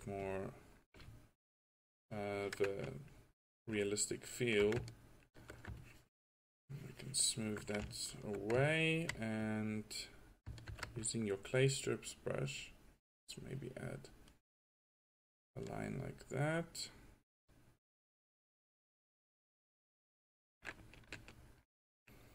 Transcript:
more of a realistic feel. We can smooth that away, and using your clay strips brush, let's maybe add a line like that.